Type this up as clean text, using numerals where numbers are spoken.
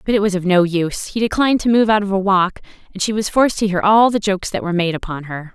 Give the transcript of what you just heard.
But it was of no use. He declined to move out of a walk, and she was forced to hear all the jokes that were made upon her.